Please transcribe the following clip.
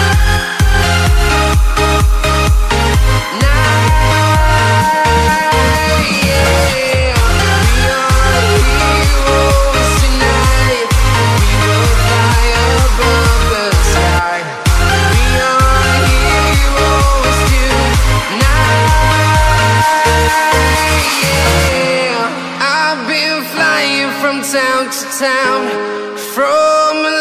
Town to town, from